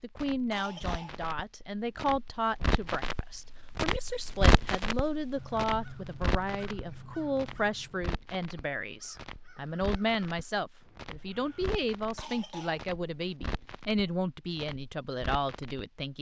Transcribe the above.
The Queen now joined Dot, and they called Tot to breakfast, for Mr. Split had loaded the cloth with a variety of cool, fresh fruit and berries. "I'm an old man myself, but if you don't behave I'll spank you like I would a baby, and it won't be any trouble at all to do it, thanky."